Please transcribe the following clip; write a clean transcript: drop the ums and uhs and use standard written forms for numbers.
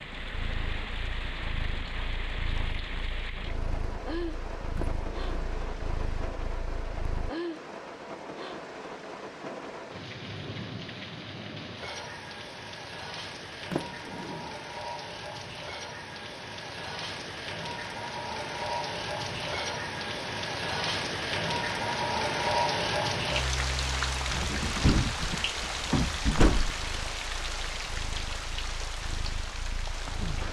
(no speech)